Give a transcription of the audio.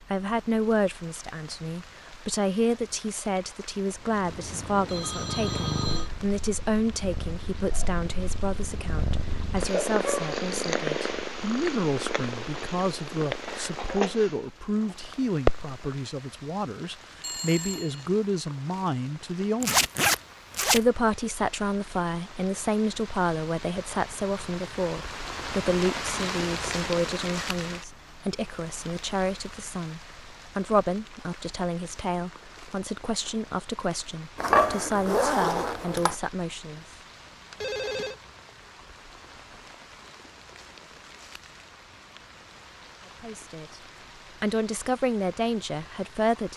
I have had no word from Mr. Anthony, but I hear that he said that he was glad that his father was not taken, and that his own taking he puts down to his brother's account, as yourself, sir, also did. A mineral spring, because of the supposed or proved healing properties of its waters, may be as good as a mine to the owner. So the party sat round the fire in the same little parlour where they had sat so often before, with the lutes and reeds embroidered on the hangings, and Icarus in the chariot of the sun, and Robin, after telling his tale, answered question after question, till silence fell, and all sat motionless. Posted, and on discovering their danger had furthered